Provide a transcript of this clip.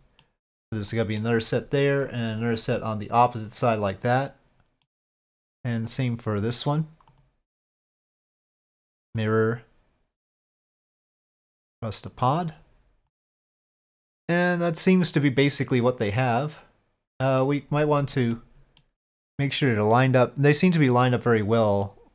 There's going to be another set there and another set on the opposite side like that. And same for this one. Mirror across the pod. And that seems to be basically what they have. We might want to make sure they're lined up. They seem to be lined up very well